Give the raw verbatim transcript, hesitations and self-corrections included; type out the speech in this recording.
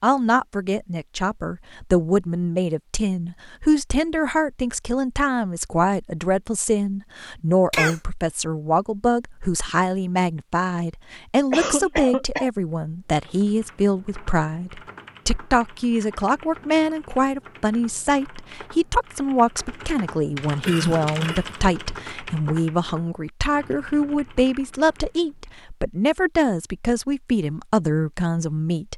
I'll not forget Nick Chopper, the woodman made of tin, whose tender heart thinks killing time is quite a dreadful sin, nor old Professor Wogglebug, who's highly magnified, and looks so big to everyone that he is filled with pride. Tick-tock, he's a clockwork man and quite a funny sight. He talks and walks mechanically when he's wound up tight. And we've a hungry tiger who would babies love to eat, but never does because we feed him other kinds of meat.